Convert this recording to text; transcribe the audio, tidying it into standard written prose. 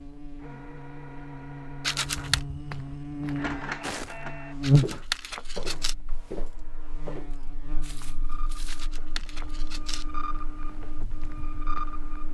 (no speech)